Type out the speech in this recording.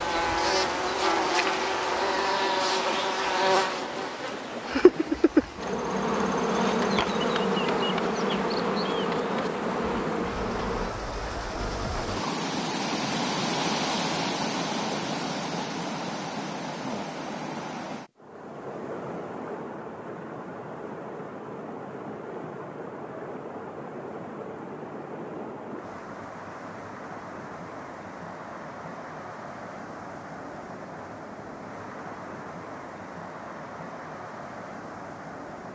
(no speech)